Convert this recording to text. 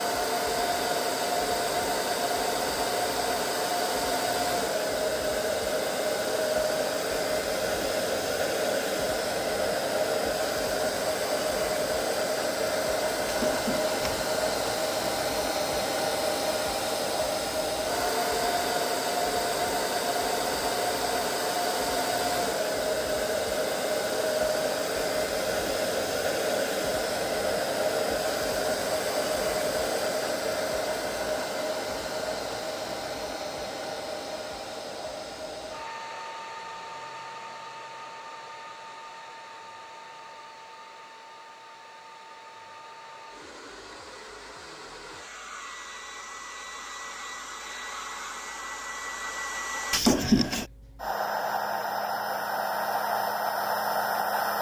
(no speech)